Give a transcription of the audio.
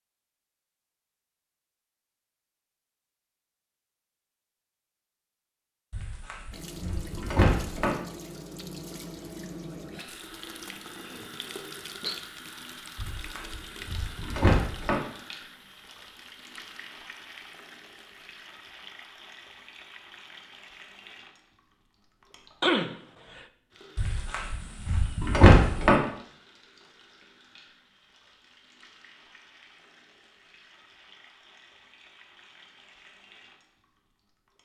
(no speech)